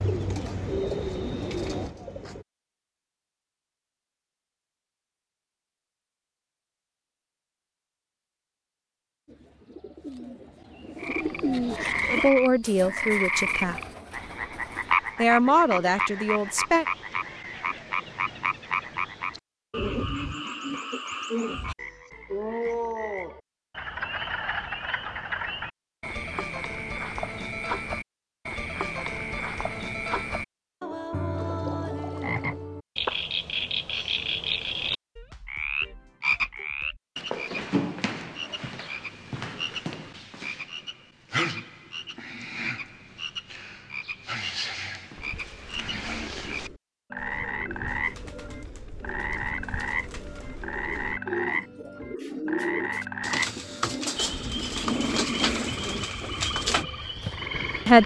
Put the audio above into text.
Ordeal through which it passed. They are modeled after the old spec.